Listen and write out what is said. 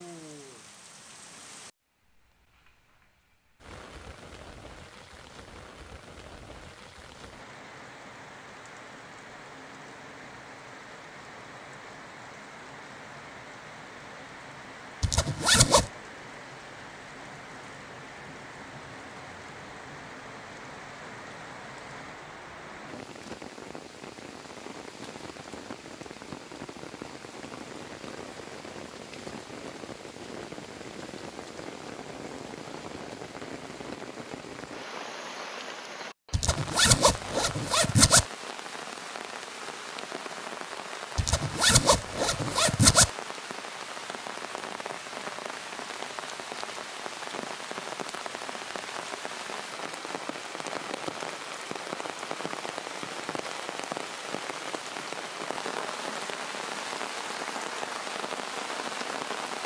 (no speech)